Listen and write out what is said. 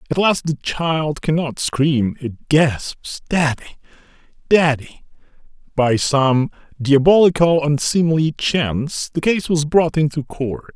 At last the child cannot scream. It gasps, "Daddy, Daddy." By some diabolical unseemly chance, the case was brought into court.